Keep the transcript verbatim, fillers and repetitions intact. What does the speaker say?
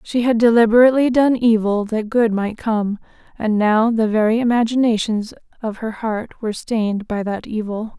She had deliberately done evil that good might come, and now the very imaginations of her heart were stained by that evil.